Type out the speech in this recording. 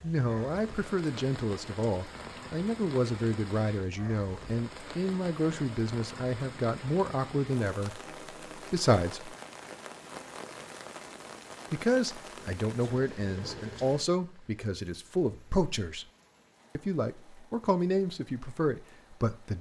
No, I prefer the gentlest of all. I never was a very good rider, as you know, and in my grocery business I have got more awkward than ever. Besides, because I don't know where it ends, and also because it is full of poachers. If you like, or call me names if you prefer it, but the